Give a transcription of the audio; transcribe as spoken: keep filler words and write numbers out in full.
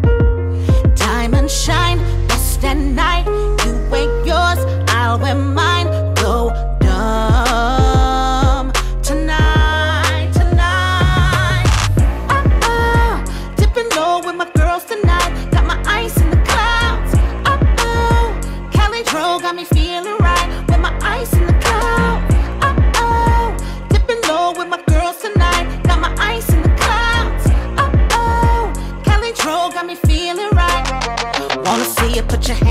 Diamond shine, best at night. You wear yours, I'll wear mine. Go dumb tonight, tonight. Uh-oh, dipping low with my girls tonight. Got my ice in the clouds. Uh-oh, Cali Dro got me feeling right with my ice in the clouds. Uh-oh, dipping low with my girls tonight. Got my ice in the clouds. Uh-oh, Cali Dro got me feeling right. Wanna see you put your hands